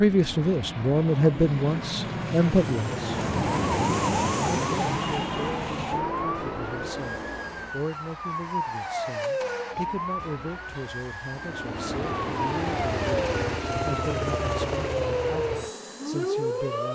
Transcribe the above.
Previous to this, Norman had been once ambivalent. Or at making the woodwork sing, he could not revert to his old habits or sit and since he had been